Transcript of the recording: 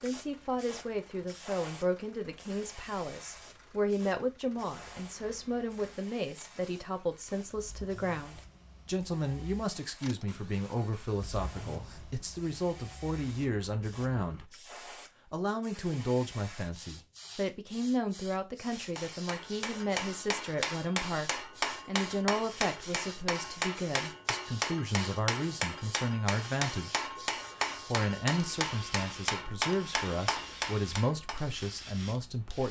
Thence he fought his way through the foe and broke into the king's palace, where he met with Jamock, and so smote him with the mace that he toppled senseless to the ground. Gentlemen, you must excuse me for being over-philosophical. It's the result of 40 years underground. Allow me to indulge my fancy. But it became known throughout the country that the Marquis had met his sister at Rudham Park, and the general effect was supposed to be good. Conclusions of our reason concerning our advantage. For in any circumstances it preserves for us what is most precious and most important